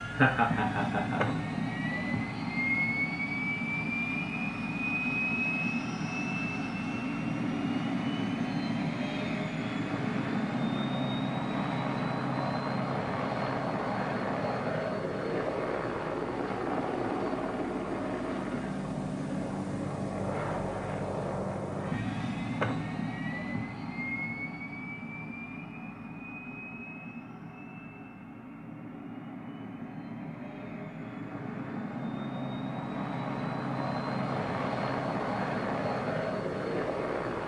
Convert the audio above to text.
(no speech)